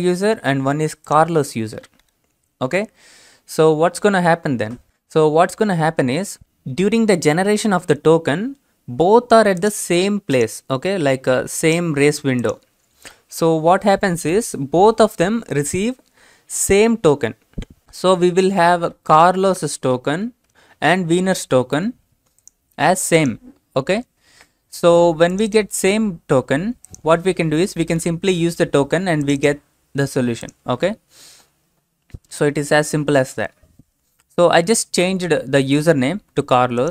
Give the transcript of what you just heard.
user and one is Carlos user. Okay, so what's going to happen then? So what's going to happen is during the generation of the token, both are at the same place, okay, like a same race window. So what happens is both of them receive same token. So we will have Carlos's token and Wiener's token as same. Okay, so when we get same token, what we can do is we can simply use the token and we get the solution. Okay, so it is as simple as that. So I just changed the username to Carlos.